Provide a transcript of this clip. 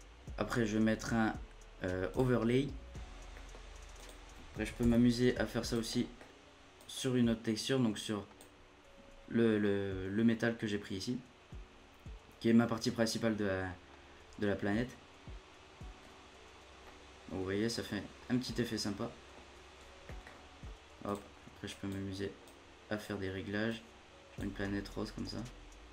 Après je vais mettre un overlay. Après je peux m'amuser à faire ça aussi sur une autre texture, donc sur le métal que j'ai pris ici, qui est ma partie principale de la planète. Donc vous voyez, ça fait un petit effet sympa. Hop, après je peux m'amuser à faire des réglages sur une planète rose comme ça.